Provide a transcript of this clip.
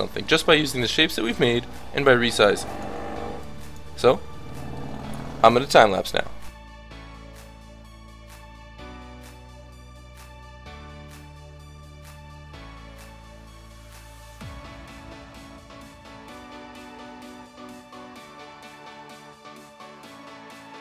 something just by using the shapes that we've made and by resizing. So, I'm going to time lapse now.